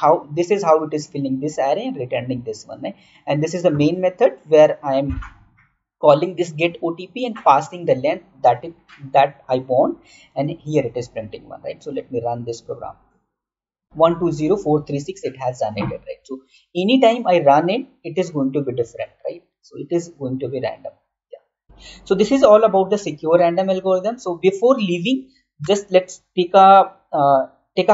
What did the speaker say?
how it is filling this array and returning this one, right? And this is the main method where I am calling this get OTP and passing the length that I want, and here it is printing one, right? So let me run this program. 120436, it has generated, right? So anytime I run it, it is going to be different, right? So it is going to be random. Yeah. So this is all about the secure random algorithm. So before leaving, just let's take a